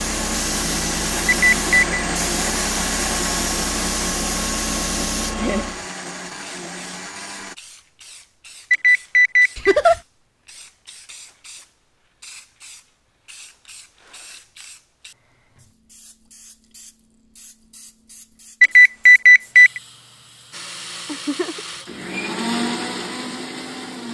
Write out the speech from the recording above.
(no speech)